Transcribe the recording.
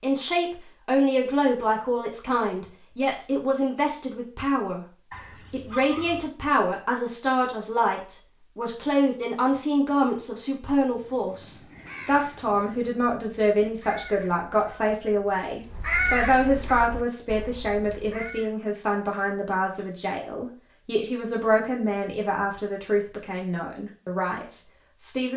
In shape only a globe like all its kind, yet it was invested with power. It radiated power as a star does light, was clothed in unseen garments of supernal force. Thus Tom, who did not deserve any such good luck, got safely away. But though his father was spared the shame of ever seeing his son behind the bars of a jail, yet he was a broken man ever after the truth became known. Right. Stephen